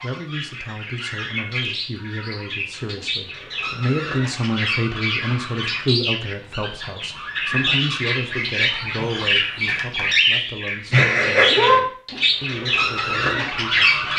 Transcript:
Whoever used the towel did so in a hurry, he reiterated seriously. It may have been someone afraid to leave any sort of clue out there at Phelps' house. Sometimes the others would get up and go away, and the couple, left alone, stayed there. He looked for the